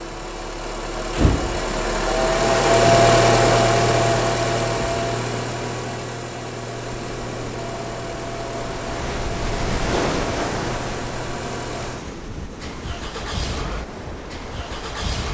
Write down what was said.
(no speech)